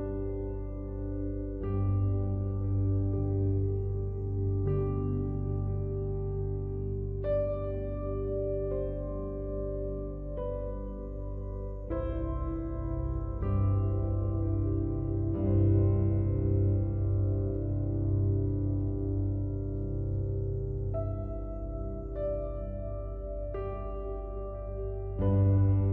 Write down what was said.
(no speech)